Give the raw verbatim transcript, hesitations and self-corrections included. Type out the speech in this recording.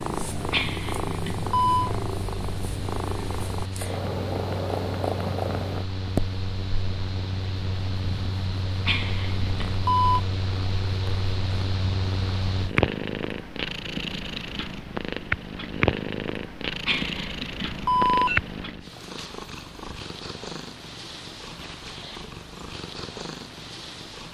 (no speech)